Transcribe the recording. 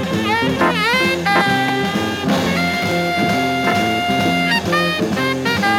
(no speech)